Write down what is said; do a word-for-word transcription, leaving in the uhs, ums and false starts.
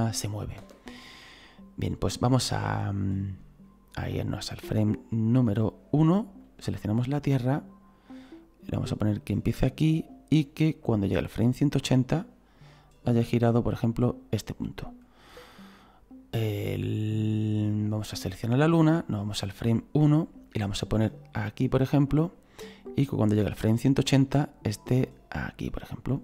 se mueve. Bien, pues vamos a, a irnos al frame número uno, seleccionamos la Tierra, le vamos a poner que empiece aquí y que cuando llegue al frame ciento ochenta haya girado, por ejemplo, este punto. El, vamos a seleccionar la Luna, nos vamos al frame uno y la vamos a poner aquí, por ejemplo, y cuando llegue al frame ciento ochenta esté aquí, por ejemplo.